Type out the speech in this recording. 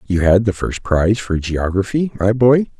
You had the first prize for geography, right, boy?